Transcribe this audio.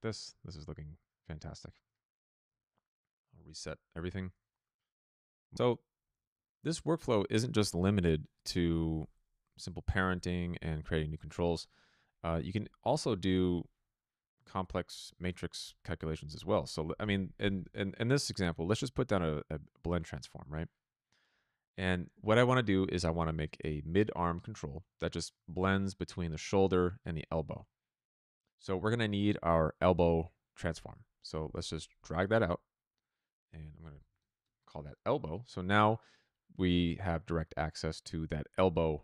this. This is looking fantastic. I'll reset everything. So this workflow isn't just limited to simple parenting and creating new controls. You can also do complex matrix calculations as well. So, I mean, in this example, let's just put down a blend transform, right? And what I want to do is I want to make a mid-arm control that just blends between the shoulder and the elbow. So we're going to need our elbow transform. So let's just drag that out. And I'm going to call that elbow. So now we have direct access to that elbow